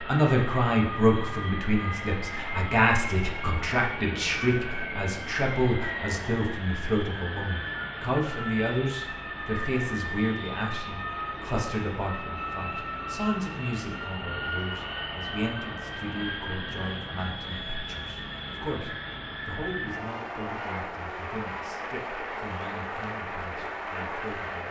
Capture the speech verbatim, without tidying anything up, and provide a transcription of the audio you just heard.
Another cry broke from between his lips, a ghastly, contracted shriek, as treble as though from the throat of a woman. Called from the others, their faces weirdly ashen, clustered about in front. Sounds of music caught our ears as we entered the studio called Jarlath Manton Pictures. Of course, the whole was not photographed in a continuous strip from one camera palette to a photograph.